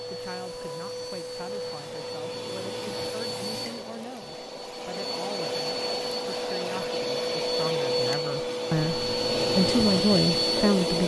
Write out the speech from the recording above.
The child could not quite satisfy herself whether she had heard anything or no, but at all events, her curiosity was stronger than ever. And to my joy, found it to be